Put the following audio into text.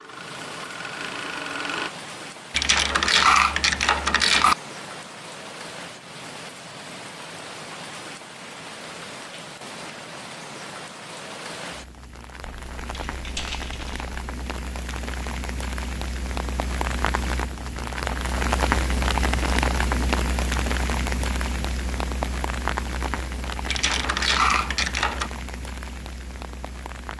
(no speech)